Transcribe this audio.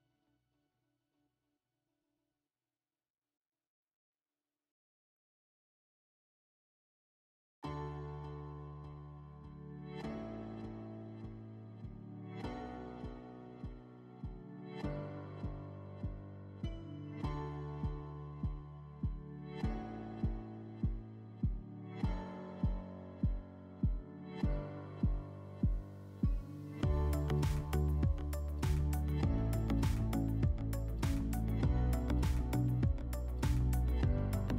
(no speech)